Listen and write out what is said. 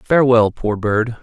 Farewell, poor bird.